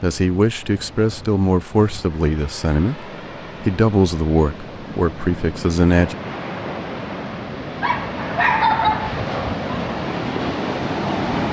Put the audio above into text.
As he wished to express still more forcibly this sentiment, he doubles the work, or prefixes an adjective.